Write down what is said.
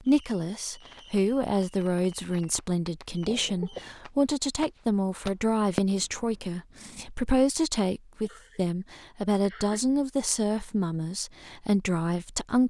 Nicholas, who, as the roads were in splendid condition, wanted to take them all for a drive in his troika, proposed to take with them about a dozen of the serf mummers and drive to Uncle